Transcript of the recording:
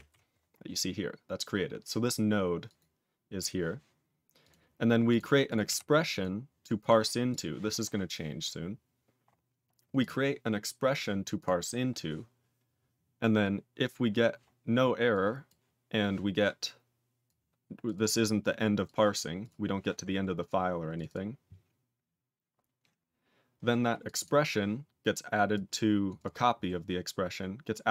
that you see here. That's created. So this node is here. And then we create an expression to parse into. This is going to change soon. We create an expression to parse into. And then if we get no error and we get, this isn't the end of parsing, we don't get to the end of the file or anything, then that expression gets added to a copy of the expression, gets